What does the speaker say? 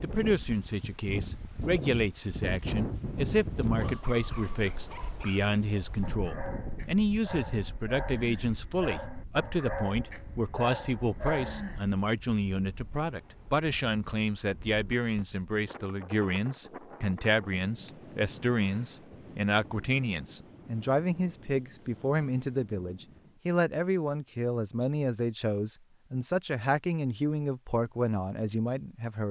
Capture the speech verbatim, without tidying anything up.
The producer in such a case regulates his action as if the market price were fixed beyond his control, and he uses his productive agents fully, up to the point where costs equal price on the marginal unit of product. Bodichon claims that the Iberians embraced the Ligurians, Cantabrians, Asturians, and Aquitanians. And driving his pigs before him into the village, he let everyone kill as many as they chose, and such a hacking and hewing of pork went on as you might have heard